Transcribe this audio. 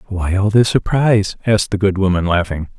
"Why all this surprise?" asked the good woman, laughing.